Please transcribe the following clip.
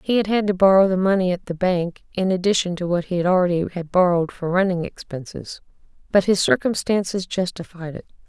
He had had to borrow the money at the bank in addition to what he had already borrowed for running expenses. But his circumstances justified it.